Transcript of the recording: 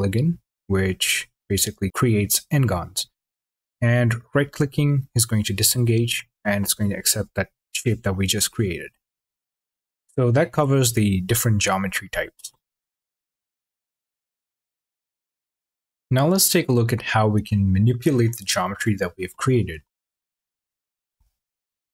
plugin, which basically creates n-gons. And right-clicking is going to disengage, and it's going to accept that shape that we just created. So that covers the different geometry types. Now let's take a look at how we can manipulate the geometry that we have created.